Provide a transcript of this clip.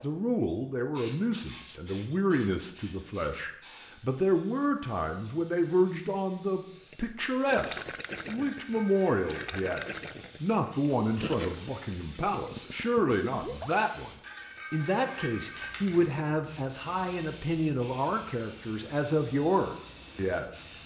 As a rule, they were a nuisance and a weariness to the flesh, but there were times when they verged on the picturesque. Which memorial? he asked. Not the one in front of Buckingham Palace. Surely not that one. In that case, he would have as high an opinion of our characters as of yours, he added.